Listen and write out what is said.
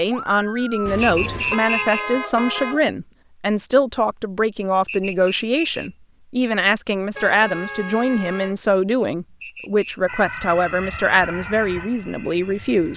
on reading the note, manifested some chagrin, and still talked of breaking off the negotiation, even asking Mr. Adams to join him in so doing, which request, however, Mr. Adams very reasonably refused.